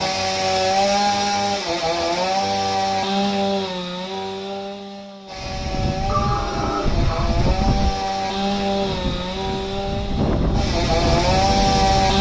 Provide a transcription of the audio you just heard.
(no speech)